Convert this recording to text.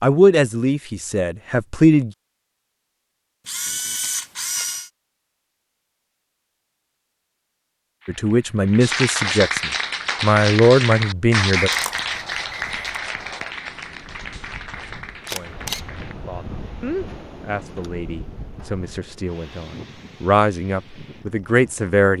I would as lief, he said, have pleaded to which my mistress subjects me. My lord might have been here, but... asked the lady. So Mr. Steele went on, rising up with a great severity.